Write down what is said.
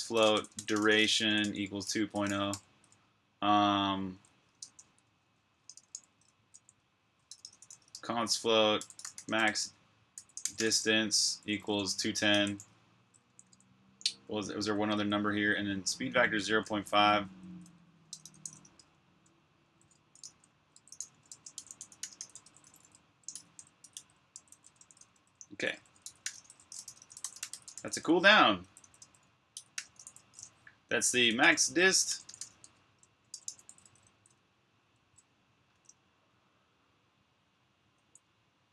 float duration equals 2.0. Const float max distance equals 210. Was there one other number here? And then speed factor 0.5. Okay. That's a cooldown. That's the max dist.